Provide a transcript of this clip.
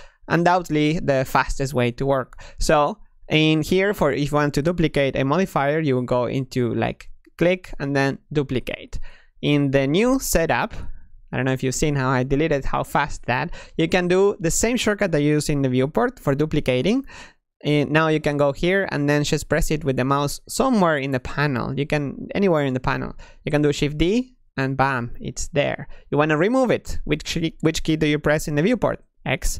undoubtedly the fastest way to work. So in here, for if you want to duplicate a modifier, you will go into like click and then duplicate. In the new setup, I don't know if you've seen how I deleted how fast that, you can do the same shortcut that you use in the viewport for duplicating. Now you can go here and then just press it with the mouse somewhere in the panel. You can, anywhere in the panel. You can do Shift D and bam, it's there. You want to remove it. Which key do you press in the viewport? X.